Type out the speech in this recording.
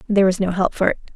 There was no help for it.